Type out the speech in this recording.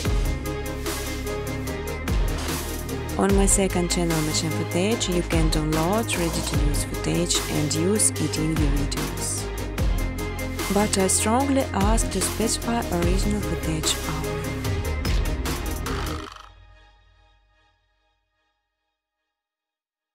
On my second channel Machine Footage you can download ready-to-use footage and use it in your videos. But I strongly ask to specify original footage only.